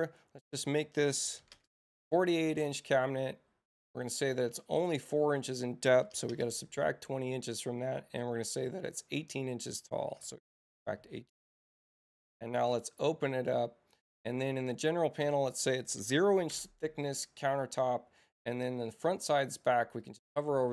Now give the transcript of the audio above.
Let's just make this 48-inch cabinet. We're going to say that it's only 4 inches in depth, so we got to subtract 20 inches from that, and we're going to say that it's 18 inches tall, so subtract 18. And now let's open it up, and then in the general panel, let's say it's 0-inch thickness countertop, and then the front side's back, we can just hover over